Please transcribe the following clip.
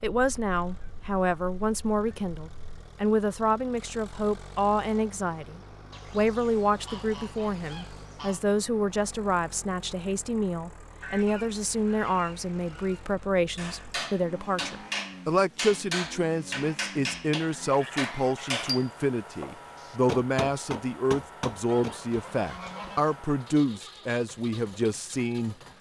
It was now, however, once more rekindled, and with a throbbing mixture of hope, awe, and anxiety, Waverley watched the group before him, as those who were just arrived snatched a hasty meal, and the others assumed their arms and made brief preparations for their departure. Electricity transmits its inner self-repulsion to infinity, though the mass of the Earth absorbs the effect, are produced, as we have just seen,